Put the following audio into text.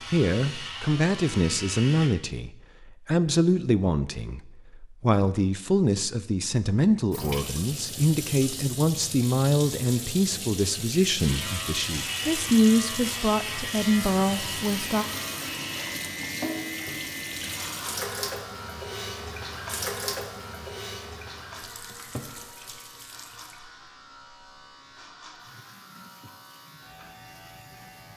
Here, combativeness is a nullity, absolutely wanting, while the fullness of the sentimental organs indicate at once the mild and peaceful disposition of the sheep. This news was brought to Edinburgh with